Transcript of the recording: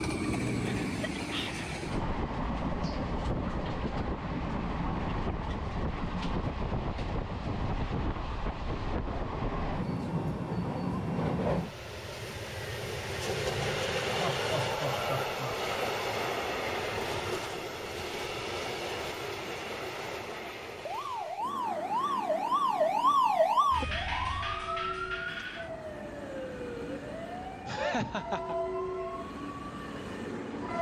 Ha ha ha.